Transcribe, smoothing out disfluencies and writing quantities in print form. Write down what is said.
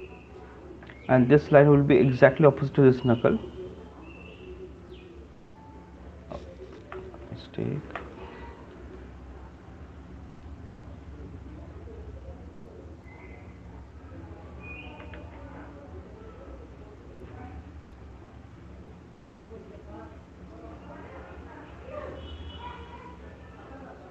and this line will be exactly opposite to this knuckle. Mistake.